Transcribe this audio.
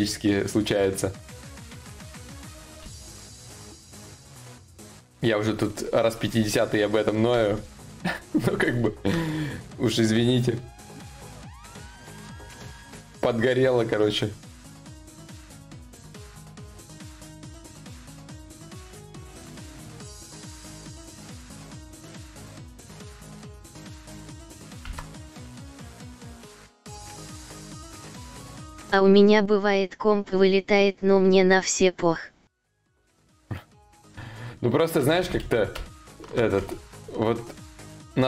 случается. Я уже тут раз 50-й об этом ною. Ну, как бы, уж извините. Подгорело, короче. А у меня бывает комп вылетает, но мне на все пох. Ну просто знаешь, как-то вот